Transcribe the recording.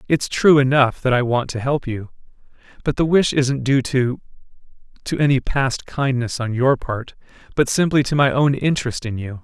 It's true enough that I want to help you, but the wish isn't due to any past kindness on your part, but simply to my own interest in you.